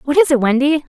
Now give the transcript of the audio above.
What is it, Wendy?